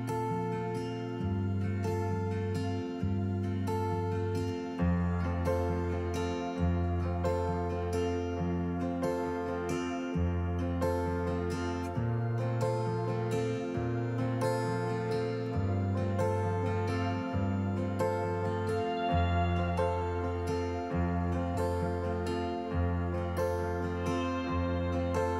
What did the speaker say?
(no speech)